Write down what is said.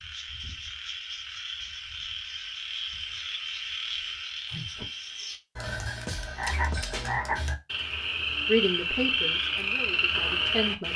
Reading the papers, I really did not attend my